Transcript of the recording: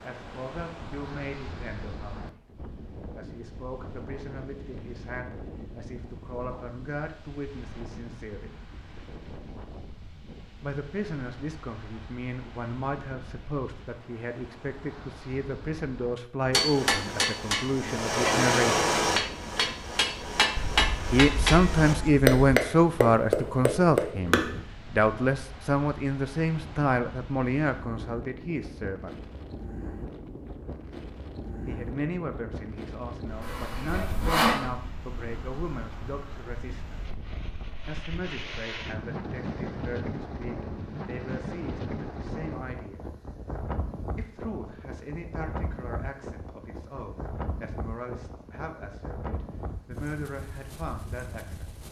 At program, you may enter Muhammad. As he spoke, the prisoner lifted his hand as if to call upon God to witness his sincerity. By the prisoner's discomfitement, one might have supposed that he had expected to see the prison doors fly open at the conclusion of his narration. He sometimes even went so far as to consult him, doubtless somewhat in the same style that Molière consulted his servant. He had many weapons in his arsenal, but none strong enough to break a woman's dogged resistance. As the magistrate and the detective heard him speak, they were seized with the same idea. If truth has any particular accent of its own, as the moralists have asserted, the murderer had found that accent.